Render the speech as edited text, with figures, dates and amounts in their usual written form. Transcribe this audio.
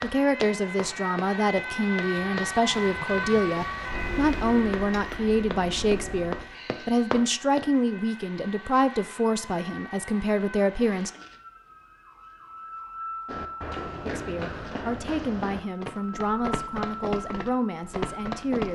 The characters of this drama, that of King Lear and especially of Cordelia, not only were not created by Shakespeare, but have been strikingly weakened and deprived of force by him as compared with their appearance. Shakespeare are taken by him from dramas, chronicles, and romances anterior